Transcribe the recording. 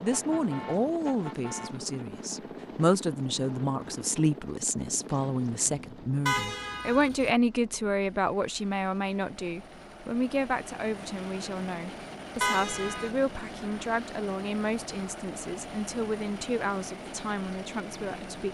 This morning, all the faces were serious. Most of them showed the marks of sleeplessness following the second murder. It won't do any good to worry about what she may or may not do. When we go back to Overton, we shall know. His houses, the real packing dragged along in most instances until within 2 hours of the time when the trunks were to be